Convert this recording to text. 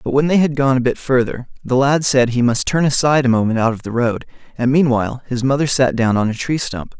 But when they had gone a bit further, the lad said he must turn aside a moment out of the road, and meanwhile his mother sat down on a tree stump.